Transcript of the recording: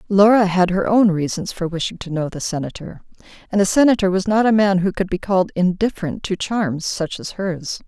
Laura had her own reasons for wishing to know the senator, and the senator was not a man who could be called indifferent to charms such as hers.